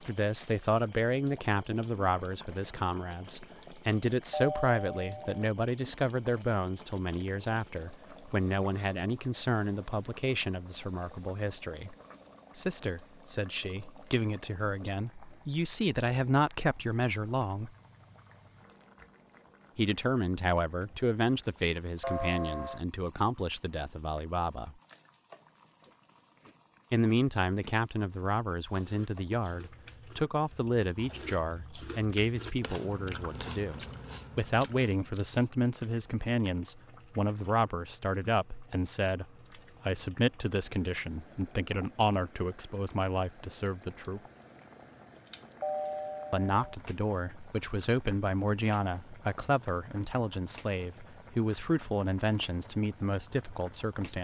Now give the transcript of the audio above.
For this they thought of burying the captain of the robbers with his comrades, and did it so privately that nobody discovered their bones till many years after, when no one had any concern in the publication of this remarkable history. "Sister," said she, giving it to her again, "you see that I have not kept your measure long." He determined, however, to avenge the fate of his companions, and to accomplish the death of Ali Baba. In the meantime the captain of the robbers went into the yard, took off the lid of each jar, and gave his people orders what to do. Without waiting for the sentiments of his companions, one of the robbers started up and said, "I submit to this condition, and think it an honor to expose my life to serve the troop." And knocked at the door, which was opened by Morgiana, a clever, intelligent slave, who was fruitful in inventions to meet the most difficult circumstances.